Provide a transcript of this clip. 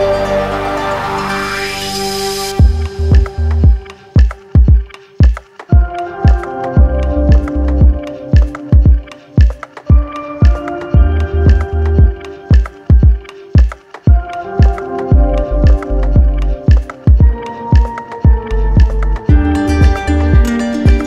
(no speech)